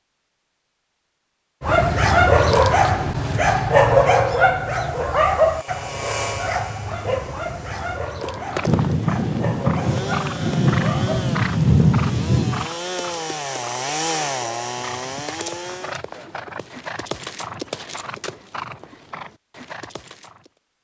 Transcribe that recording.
(no speech)